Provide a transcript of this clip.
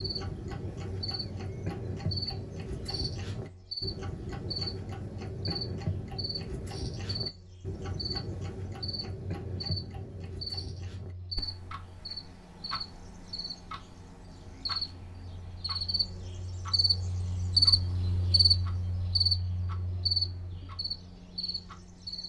(no speech)